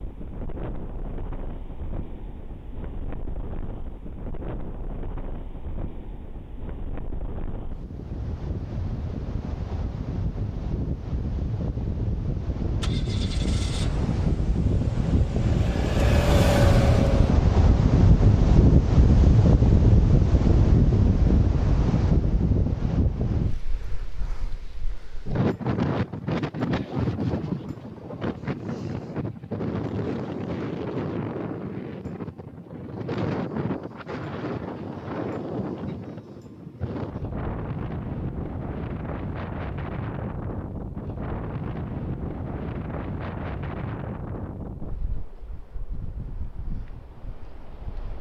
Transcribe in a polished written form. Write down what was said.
(no speech)